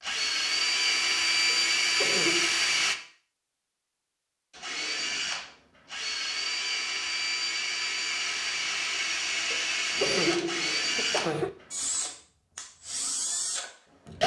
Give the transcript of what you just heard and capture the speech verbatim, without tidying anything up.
(no speech)